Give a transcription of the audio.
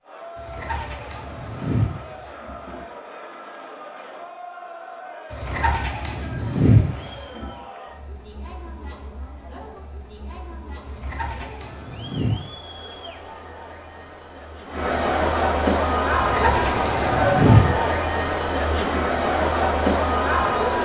(no speech)